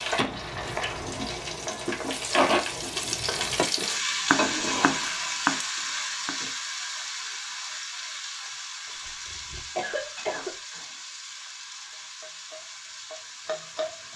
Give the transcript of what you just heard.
(no speech)